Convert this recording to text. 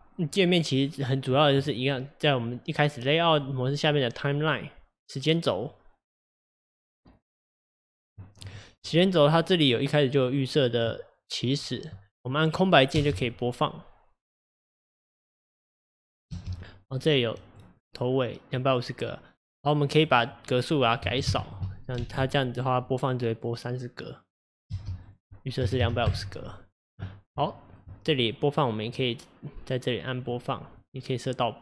界面其实很主要的就是一样，在我们一开始 layout 模式下面的 timeline 时间轴，时间轴它这里有一开始就有预设的起始，我们按空白键就可以播放。这里有头尾250格，然后我们可以把格数把它改少，像它这样子的话，播放就会播30格，预设是250格。好，这里播放我们也可以在这里按播放，也可以设倒。